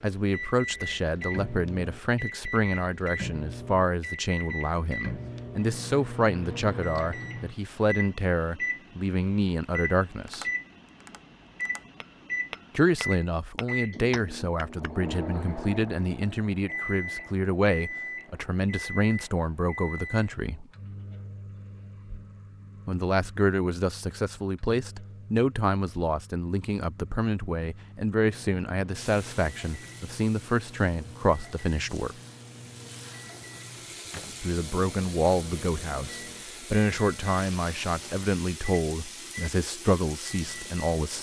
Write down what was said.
As we approached the shed, the leopard made a frantic spring in our direction as far as the chain would allow him, and this so frightened the Chukadar that he fled in terror, leaving me in utter darkness. Curiously enough, only a day or so after the bridge had been completed and the intermediate cribs cleared away, a tremendous rainstorm broke over the country. When the last girder was thus successfully placed, no time was lost in linking up the permanent way, and very soon I had the satisfaction of seeing the first train cross the finished work. Through the broken wall of the goat house, but in a short time my shots evidently told, as his struggles ceased and all was